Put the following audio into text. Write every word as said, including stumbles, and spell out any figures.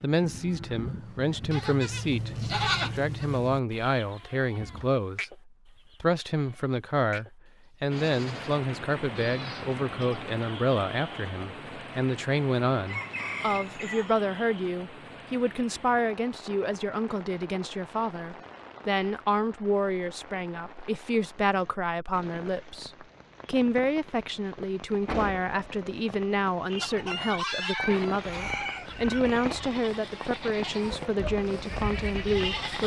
The men seized him, wrenched him from his seat, dragged him along the aisle, tearing his clothes, thrust him from the car, and then flung his carpet bag, overcoat, and umbrella after him, and the train went on. Of, if your brother heard you, he would conspire against you as your uncle did against your father. Then armed warriors sprang up, a fierce battle cry upon their lips. Came very affectionately to inquire after the even now uncertain health of the Queen Mother, and to announce to her that the preparations for the journey to Fontainebleau were